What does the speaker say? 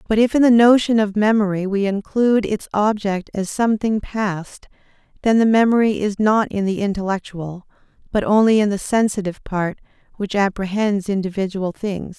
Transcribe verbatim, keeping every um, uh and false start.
But if in the notion of memory we include its object as something past, then the memory is not in the intellectual, but only in the sensitive part which apprehends individual things.